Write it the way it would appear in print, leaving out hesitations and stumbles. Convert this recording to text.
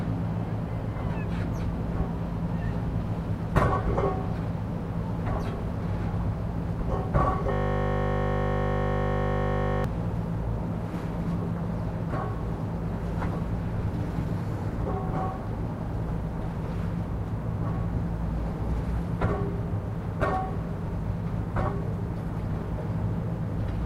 (no speech)